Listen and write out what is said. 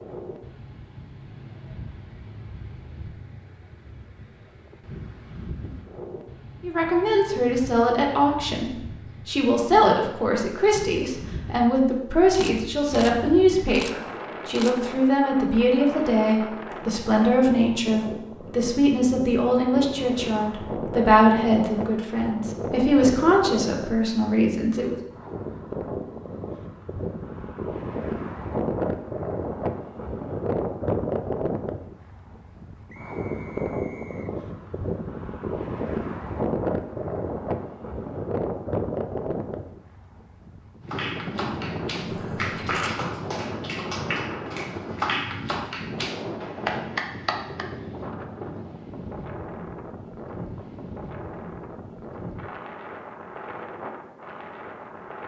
He recommends her to sell it at auction. She will sell it, of course, at Christie's, and with the proceeds she'll set up a newspaper. She looked through them at the beauty of the day, the splendor of nature, the sweetness of the old English churchyard, the bowed heads of good friends. If he was conscious of personal reasons, it was